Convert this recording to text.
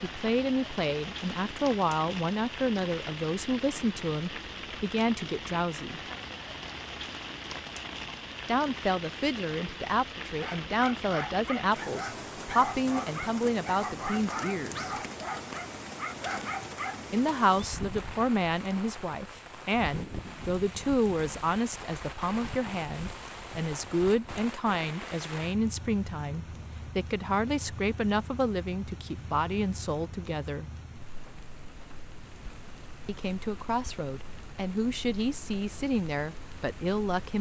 He played, and after a while, one after another of those who listened to him began to get drowsy. Down fell the fiddler into the apple tree, and down fell a dozen apples, popping and tumbling about the queen's ears. In the house lived a poor man and his wife, and, though the two were as honest as the palm of your hand, and as good and kind as rain in springtime, they could hardly scrape enough of a living to keep body and soul together. He came to a crossroad, and who should he see sitting there but Ill Luck himself.